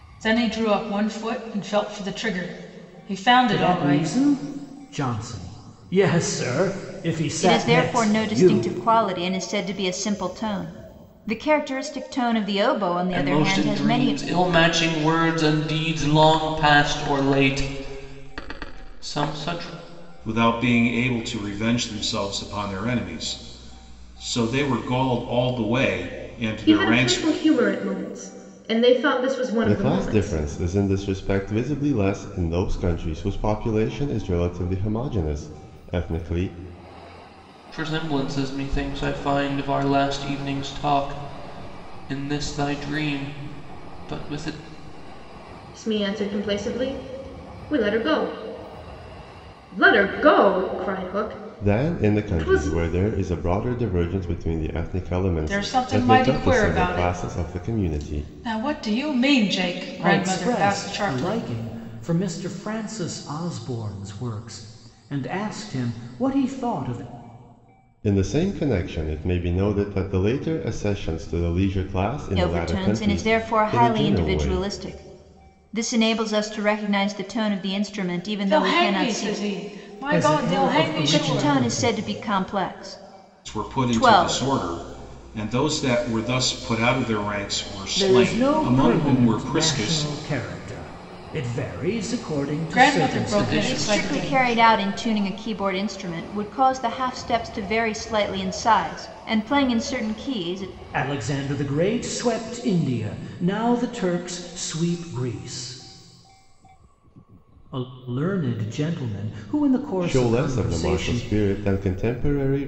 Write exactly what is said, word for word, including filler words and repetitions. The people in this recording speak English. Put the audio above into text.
Then he drew up one foot and felt for the trigger. He found it all right. Reason? Johnson. Yes, sir. If he sat It is therefore no distinctive you. quality and is said to be a simple tone. The characteristic tone of the oboe, on the and other most hand, has many ill-matching words and deeds long past or late. Some such without being able to revenge themselves upon their enemies. So they were galled all the way, and he their ranks... He had a playful humor at moments, and they thought this was one the of the moments. The class difference is in this respect visibly less in those countries whose population is relatively homogeneous, ethnically. Resemblances, methinks, I find of our last evening's talk, in this thy dream, but with it... Smee answered complacently. We let her go. Let her go, cried Hook. Then, in the countries where there is a broader divergence between the ethnic elements There's something that make up the several classes of the community. Now what do you mean, Jake? Grandmother asked sharply. I liking for Mister Francis Osborne's works, and asked him what he thought of it. In the same connection, it may be noted that the later accessions to the leisure class in the latter countries and is therefore highly individualistic. Way. This enables us to recognize the tone of the instrument even they'll though we cannot me, see it. My As God, they'll hang me. Such a tone is said to be complex. Were put into Twelve. disorder, and those that were thus put out of their ranks were slain, no among whom were Priscus. Character. It varies according to circumstances. Strictly carried out in tuning a keyboard instrument would cause the half steps to vary slightly in size, and playing in certain keys. It... Alexander the Great swept India. Now the Turks sweep Greece. A learned gentleman who, in the course show of less of the martial spirit than contemporary